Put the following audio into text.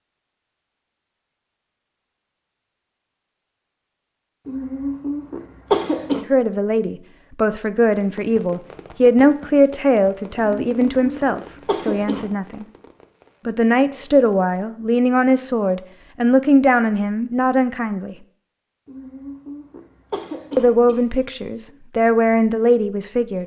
He heard of the lady, both for good and for evil. He had no clear tale to tell even to himself, so he answered nothing. But the knight stood a while, leaning on his sword, and looking down on him not unkindly. The woven pictures, there wherein the lady was figured,